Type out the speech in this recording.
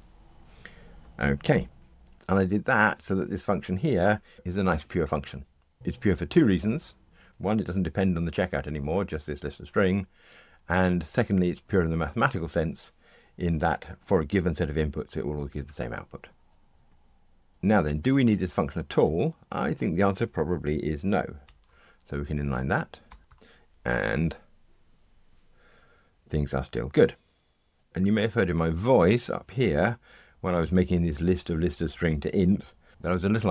Okay, and I did that so that this function here is a nice pure function. It's pure for two reasons. One, it doesn't depend on the checkout anymore, just this list of string. And secondly, it's pure in the mathematical sense, in that for a given set of inputs, it will all give the same output. Now then, do we need this function at all? I think the answer probably is no. So we can inline that, and things are still good. And you may have heard in my voice up here, when I was making this list of string to int, that I was a little